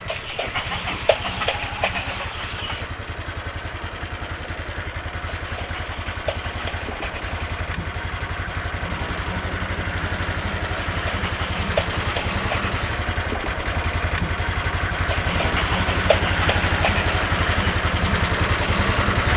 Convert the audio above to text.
(no speech)